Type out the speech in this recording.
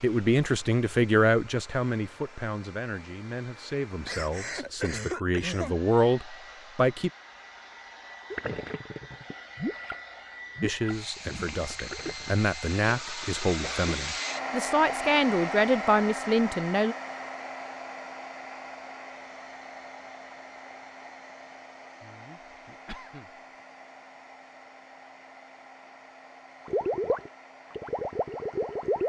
It would be interesting to figure out just how many foot-pounds of energy men have saved themselves since the creation of the world by keeping dishes and for dusting, and that the knack is wholly feminine. The slight scandal dreaded by Miss Linton no